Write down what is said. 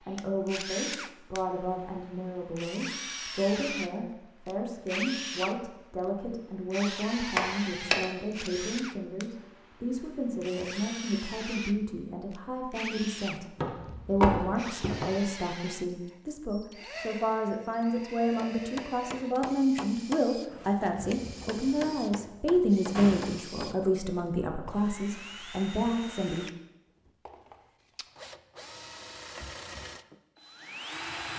an oval face, broad above and narrow below, golden hair, fair skin, white, delicate, and well-formed hands with slender, tapering fingers, these were considered as marking the type of beauty and of high family descent. They were the marks of aristocracy. This book, so far as it finds its way among the two classes above mentioned, will, I fancy, open their eyes. Bathing is very usual, at least among the upper classes, and baths and